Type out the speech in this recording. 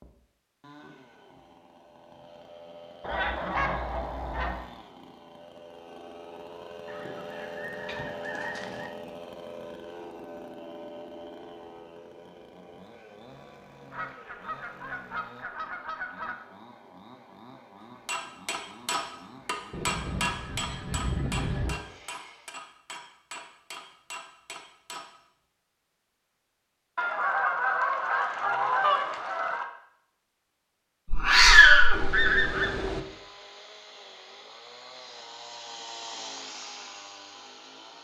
(no speech)